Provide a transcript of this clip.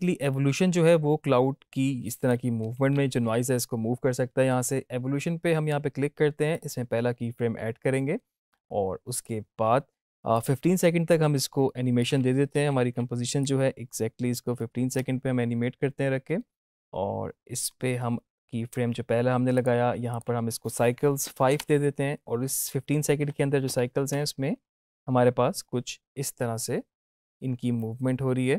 Basically evolution जो है वो क्लाउड की इस तरह की मूवमेंट में जो नॉइज़ है इसको मूव कर सकता है। यहाँ से एवोल्यूशन पे हम यहाँ पे क्लिक करते हैं, इसमें पहला की फ्रेम ऐड करेंगे और उसके बाद 15 सेकंड तक हम इसको एनिमेशन दे देते हैं। हमारी कंपोजिशन जो है एग्जैक्टली इसको 15 सेकंड पे हम एनिमेट करते हैं रख के, और इस पे हम की फ्रेम जो पहला हमने लगाया यहाँ पर हम इसको साइकिल्स 5 दे देते हैं, और इस 15 सेकंड के अंदर जो साइकिल्स हैं उसमें हमारे पास कुछ इस तरह से इनकी मूवमेंट हो रही है।